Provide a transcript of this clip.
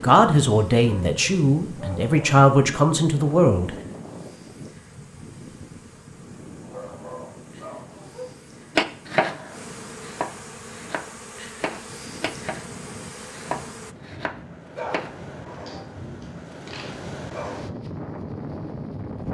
God has ordained that you and every child which comes into the world